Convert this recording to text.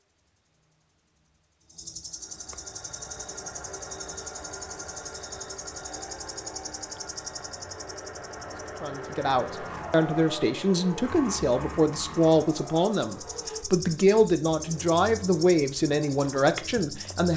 Trying to get out down to their stations and took in sail before the squall was upon them. But the gale did not drive the waves in any one direction, and the